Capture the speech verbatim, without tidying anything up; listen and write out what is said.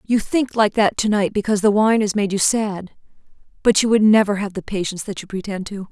You think like that tonight because the wine has made you sad, but you would never have the patience that you pretend to.